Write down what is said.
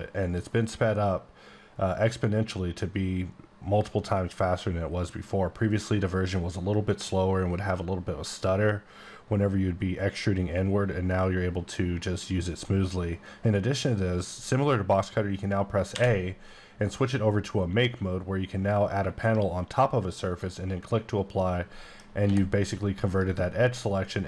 and it's been sped up exponentially to be multiple times faster than it was before. Previously, the version was a little bit slower and would have a little bit of a stutter whenever you'd be extruding inward, and now you're able to just use it smoothly. In addition to this, similar to Box Cutter, you can now press A and switch it over to a make mode where you can now add a panel on top of a surface and then click to apply, and you've basically converted that edge selection